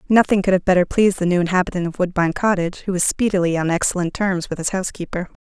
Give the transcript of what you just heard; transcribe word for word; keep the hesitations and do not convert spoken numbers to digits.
Nothing could have better pleased the new inhabitant of Woodbine Cottage, who was speedily on excellent terms with his housekeeper.